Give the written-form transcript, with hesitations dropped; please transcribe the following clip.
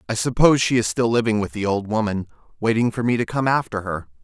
I suppose she is still living with the old woman, waiting for me to come after her.